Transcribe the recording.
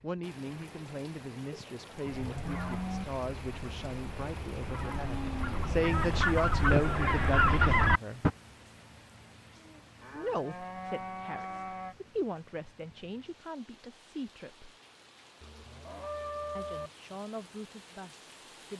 One evening he complained of his mistress praising the beauty of the stars which were shining brightly over her head, saying that she ought to know who could not give them to her. No, said Harris. If you want rest and change, you can't beat a sea trip. Imagine Shaun of Brutus Bass did